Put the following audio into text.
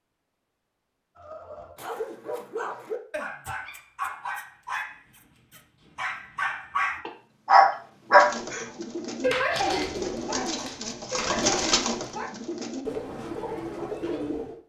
(no speech)